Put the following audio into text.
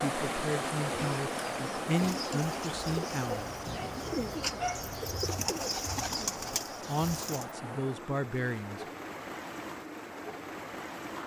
be prepared to encounter with any unforeseen element. Onslaughts of those barbarians